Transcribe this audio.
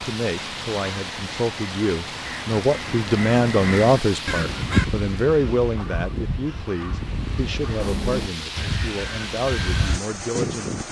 to make till I had consulted you, nor what we demand on the author's part, but am very willing that, if you please, he should have a part in it. He will undoubtedly be more diligent